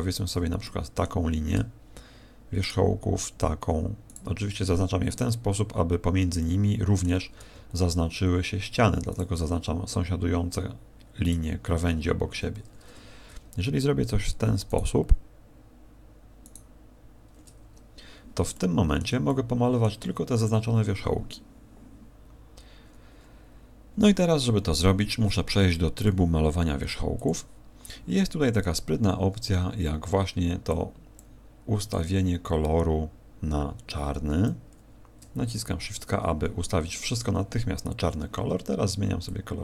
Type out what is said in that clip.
Powiedzmy sobie na przykład taką linię wierzchołków, taką. Oczywiście zaznaczam je w ten sposób, aby pomiędzy nimi również zaznaczyły się ściany, dlatego zaznaczam sąsiadujące linie krawędzi obok siebie. Jeżeli zrobię coś w ten sposób, to w tym momencie mogę pomalować tylko te zaznaczone wierzchołki. No i teraz, żeby to zrobić, muszę przejść do trybu malowania wierzchołków. Jest tutaj taka sprytna opcja, jak właśnie to ustawienie koloru na czarny. Naciskam Shift-K, aby ustawić wszystko natychmiast na czarny kolor. Teraz zmieniam sobie kolor